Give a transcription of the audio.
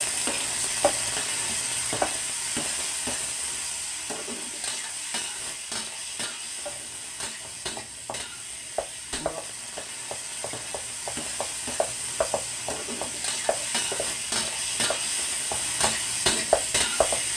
(no speech)